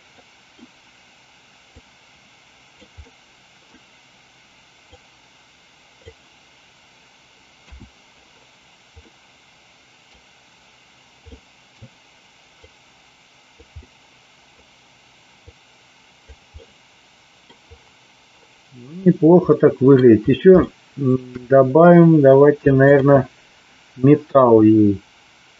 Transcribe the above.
Неплохо так выглядит. Еще добавим, давайте, наверное, металл ей.